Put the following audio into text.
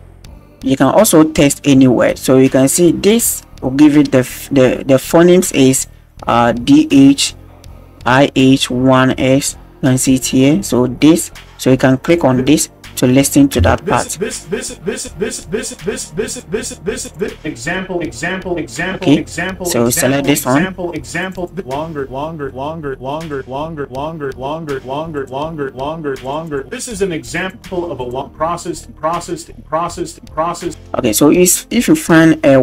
You can also text any word. So you can see this will give it the phonemes is DH, IH, 1S. You can see it here. So this, so you can click on this to listen to that part. Okay, so select this one. Longer. This is an example of a long process. Okay, so if you find a